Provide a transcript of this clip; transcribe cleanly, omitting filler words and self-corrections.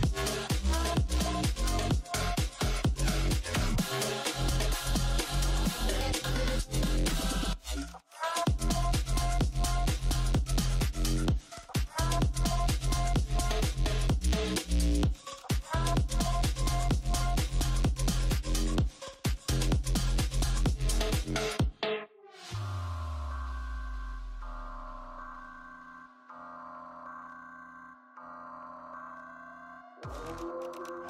(no speech)